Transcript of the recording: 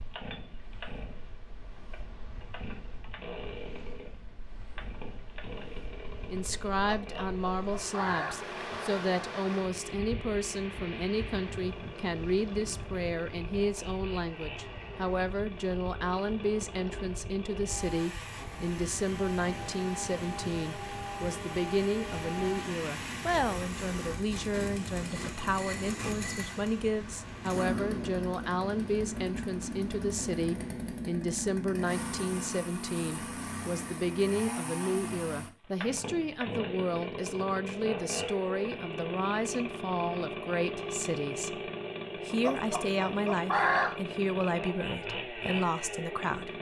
Inscribed on marble slabs, so that almost any person from any country can read this prayer in his own language. However, General Allenby's entrance into the city in December 1917 was the beginning of a new era. Well, enjoyment of leisure, enjoyment of the power and influence which money gives. However, General Allenby's entrance into the city in December 1917 was the beginning of a new era. The history of the world is largely the story of the rise and fall of great cities. Here I stay out my life, and here will I be buried, and lost in the crowd.